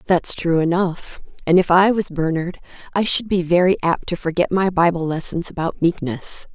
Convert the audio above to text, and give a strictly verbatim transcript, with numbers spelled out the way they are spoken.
That's true enough. And if I was Bernard, I should be very apt to forget my Bible lessons about meekness.